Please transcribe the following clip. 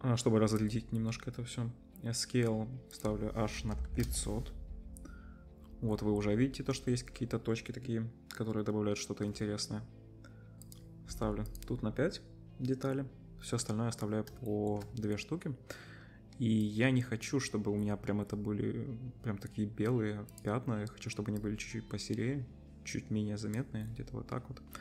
Чтобы разглядеть немножко это все. Я scale ставлю аж на 500. Вот вы уже видите то, что есть какие-то точки такие, которые добавляют что-то интересное. Ставлю тут на 5 деталей. Все остальное оставляю по 2 штуки. И я не хочу, чтобы у меня прям это были прям такие белые пятна. Я хочу, чтобы они были чуть-чуть посерее, чуть менее заметные, где-то вот так вот.